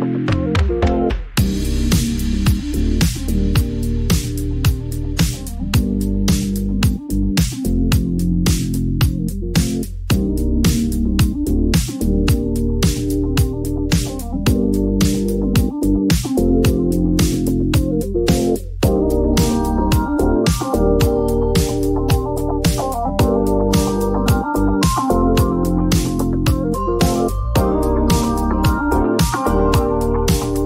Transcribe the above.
(no speech)